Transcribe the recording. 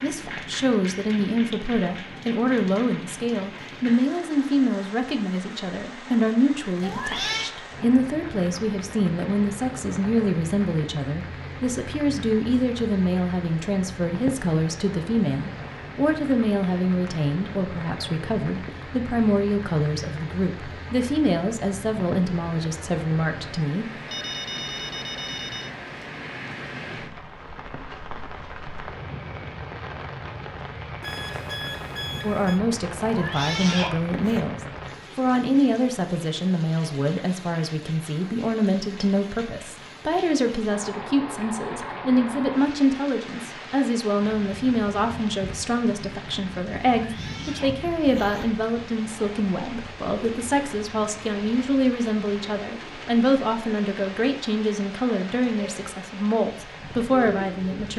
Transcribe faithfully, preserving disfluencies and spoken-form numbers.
This fact shows that in the Amphipoda, an order low in the scale, the males and females recognize each other and are mutually attached. In the third place, we have seen that when the sexes nearly resemble each other, this appears due either to the male having transferred his colors to the female, or to the male having retained, or perhaps recovered, the primordial colors of the group. The females, as several entomologists have remarked to me, or are most excited by the more brilliant males, for on any other supposition the males would, as far as we can see, be ornamented to no purpose. Spiders are possessed of acute senses and exhibit much intelligence. As is well known, the females often show the strongest affection for their eggs, which they carry about enveloped in a silken web, while that the sexes, whilst young, usually resemble each other, and both often undergo great changes in color during their successive molts, before arriving at maturity.